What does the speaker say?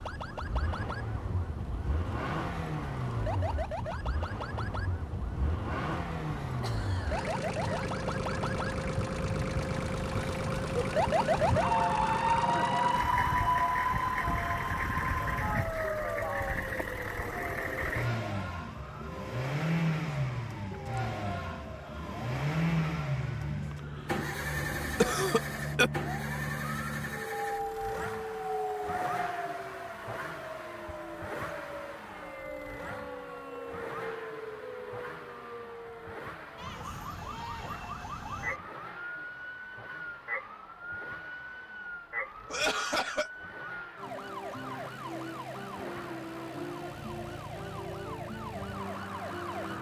(no speech)